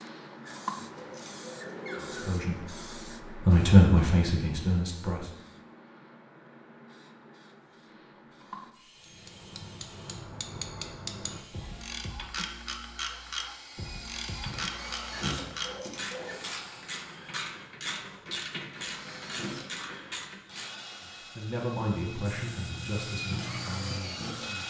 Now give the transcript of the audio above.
Explosion. And I turned my face against Ernest's breast. And never mind the oppression and injustice.